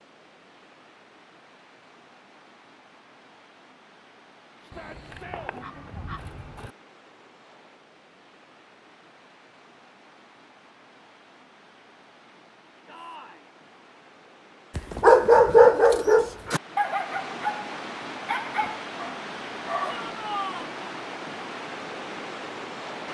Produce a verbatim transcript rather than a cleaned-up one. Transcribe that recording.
Stand still!